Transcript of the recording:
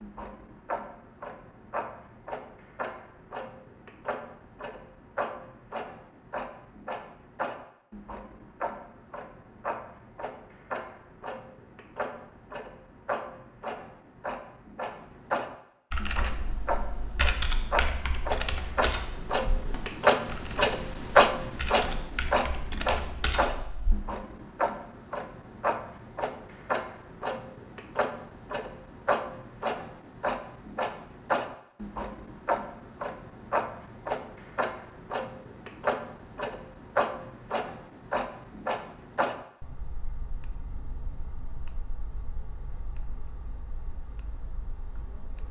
(no speech)